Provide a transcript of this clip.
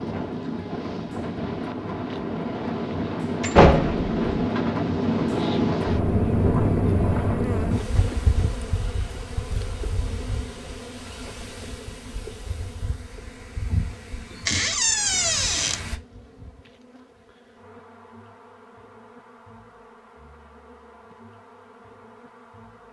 (no speech)